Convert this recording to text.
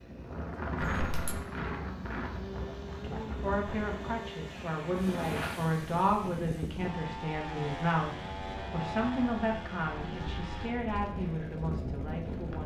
Or a pair of crutches for a wooden leg, or a dog with a decanter stand in his mouth, or something of that kind, and she stared at me with the most delightful wonder.